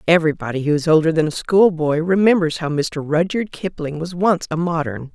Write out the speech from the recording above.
Everybody who is older than a schoolboy remembers how Mr. Rudyard Kipling was once a modern.